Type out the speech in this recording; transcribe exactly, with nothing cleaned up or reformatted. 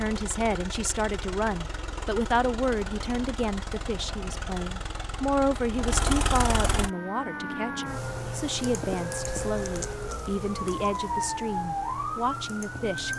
turned his head and she started to run, but without a word he turned again to the fish he was playing. Moreover, he was too far out in the water to catch her, so she advanced slowly, even to the edge of the stream, watching the fish